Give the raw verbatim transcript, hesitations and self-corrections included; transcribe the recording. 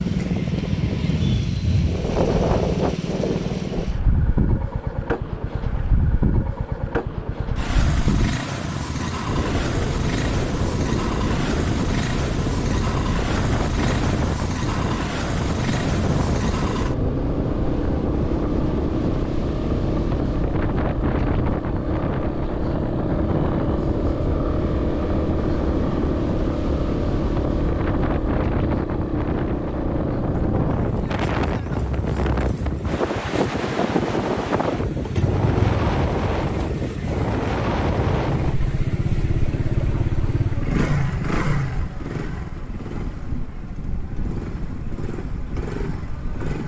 (no speech)